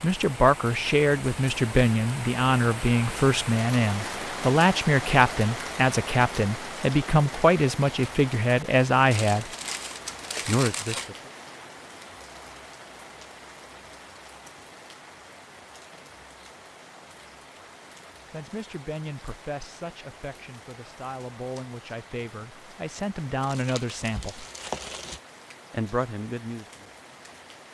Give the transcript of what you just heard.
Mr. Barker shared with Mr. Benyon the honor of being first man in. The Latchmere captain, as a captain, had become quite as much a figurehead as I had. Nor is this the... Since Mr. Benyon professed such affection for the style of bowling which I favored, I sent him down another sample. And brought him good news.